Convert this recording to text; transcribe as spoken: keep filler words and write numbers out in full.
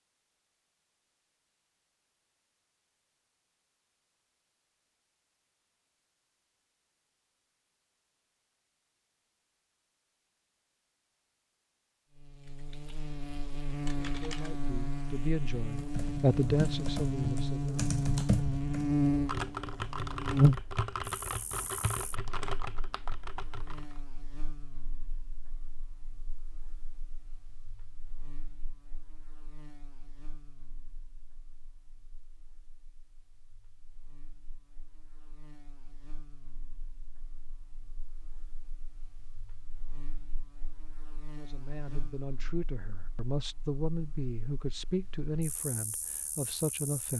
To be enjoyed at the dancing saloon of Savannah. As a man had been untrue to her, or must the woman be who could speak to any friend of such an offense?